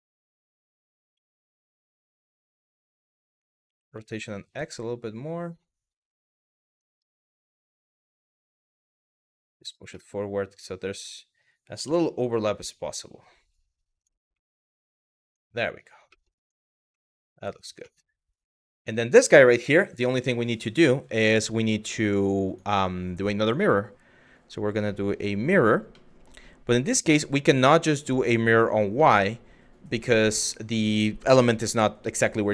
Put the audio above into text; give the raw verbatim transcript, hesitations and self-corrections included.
Rotation on X a little bit more. Just push it forward so there's as little overlap as possible. There we go. That looks good. And then this guy right here, the only thing we need to do is we need to um, do another mirror. So we're going to do a mirror. But in this case, we cannot just do a mirror on Y because the element is not exactly where